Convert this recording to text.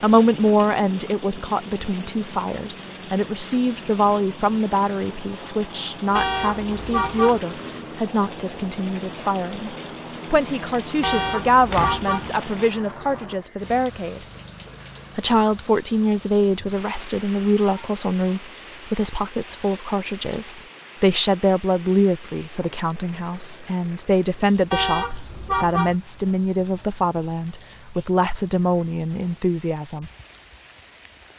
A moment more, and it was caught between two fires, and it received the volley from the battery piece, which, not having received the order, had not discontinued its firing. 20 cartouches for Gavroche meant a provision of cartridges for the barricade. A child 14 years of age was arrested in the Rue de la Cossonnerie with his pockets full of cartridges. They shed their blood lyrically for the counting-house, and they defended the shop, that immense diminutive of the fatherland, with Lacedaemonian enthusiasm.